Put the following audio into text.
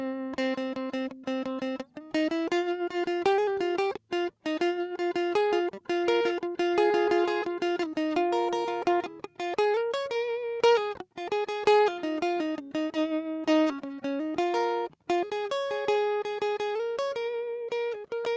(no speech)